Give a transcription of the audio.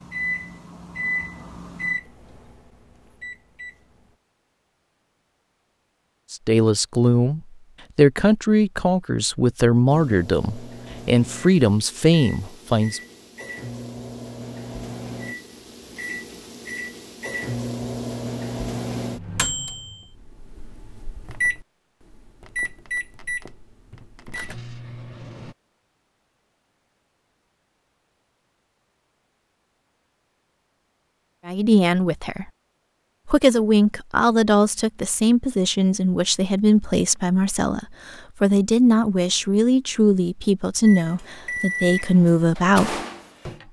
Stainless gloom, their country conquers with their martyrdom, and freedom's fame finds. Raggedy Ann with her. Quick as a wink, all the dolls took the same positions in which they had been placed by Marcella, for they did not wish really truly people to know that they could move about.